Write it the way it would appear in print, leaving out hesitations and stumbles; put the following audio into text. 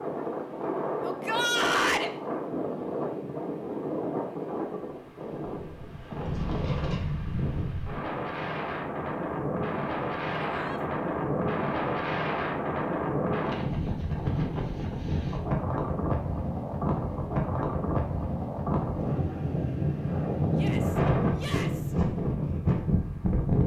Oh, God!